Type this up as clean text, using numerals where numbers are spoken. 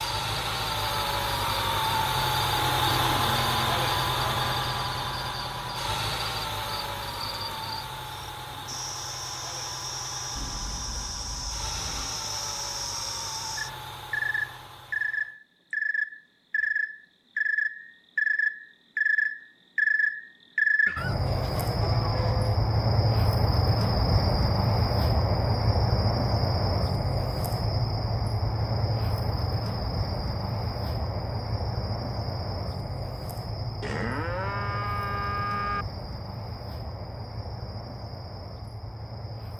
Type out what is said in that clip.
(no speech)